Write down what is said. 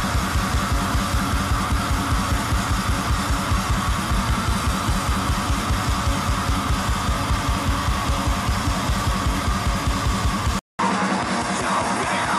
(no speech)